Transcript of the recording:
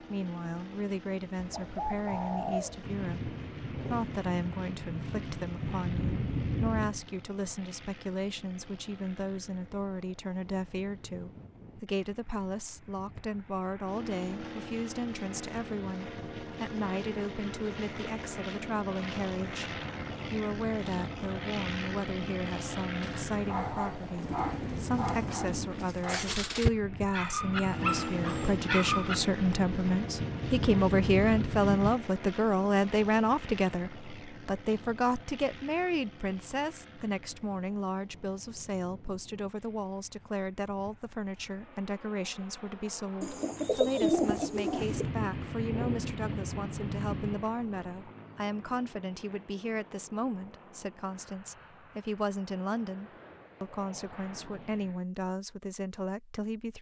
Meanwhile, really great events are preparing in the east of Europe. Not that I am going to inflict them upon you, nor ask you to listen to speculations which even those in authority turn a deaf ear to. The gate of the palace, locked and barred all day, refused entrance to everyone. At night it opened to admit the exit of a traveling carriage. You are aware that, though warm, the weather here has some exciting property, some excess or other of a peculiar gas in the atmosphere prejudicial to certain temperaments. He came over here and fell in love with the girl, and they ran off together. But they forgot to get married, Princess. The next morning, large bills of sale posted over the walls declared that all the furniture and decorations were to be sold. Philetus must make haste back, for you know Mr. Douglas wants him to help in the barn meadow. I am confident he would be here at this moment, said Constance, if he wasn't in London. No consequence what anyone does with his intellect till he be through.